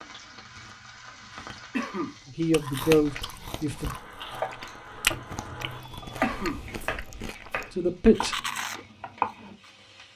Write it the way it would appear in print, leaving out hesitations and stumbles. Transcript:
He of the ghost used to the pit.